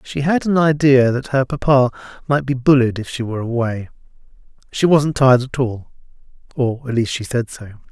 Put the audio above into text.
She had an idea that her papa might be bullied if she were away. She wasn't tired at all, or at least she said so.